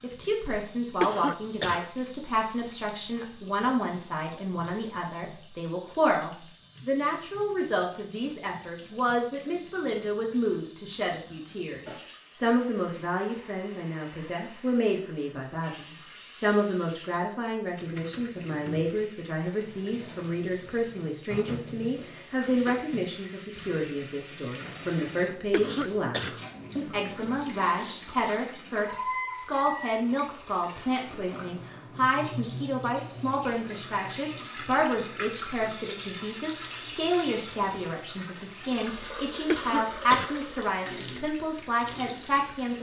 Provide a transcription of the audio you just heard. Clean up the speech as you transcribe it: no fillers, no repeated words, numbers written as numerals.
If two persons while walking divide so as to pass an obstruction, one on one side and one on the other, they will quarrel. The natural result of these efforts was that Miss Belinda was moved to shed a few tears. Some of the most valued friends I now possess were made for me by Basil. Some of the most gratifying recognitions of my labors which I have received from readers personally strangers to me have been recognitions of the purity of this story, from the first page to the last. Eczema, rash, tetter, herpes, scald head, milk scald, plant poisoning, hives, mosquito bites, small burns or scratches, barber's itch, parasitic diseases, scaly or scabby eruptions of the skin, itching piles, acne, psoriasis, pimples, blackheads, cracked hands,